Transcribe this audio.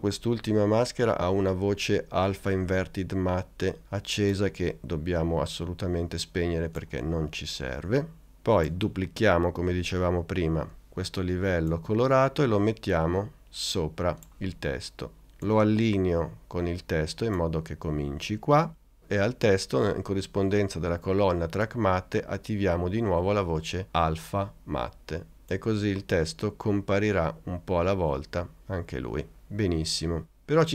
Quest'ultima maschera ha una voce alfa inverted matte accesa che dobbiamo assolutamente spegnere perché non ci serve. Poi duplichiamo, come dicevamo prima, questo livello colorato e lo mettiamo sopra il testo. Lo allineo con il testo in modo che cominci qua e al testo, in corrispondenza della colonna track matte, attiviamo di nuovo la voce alfa matte e così il testo comparirà un po' alla volta anche lui. Benissimo. Però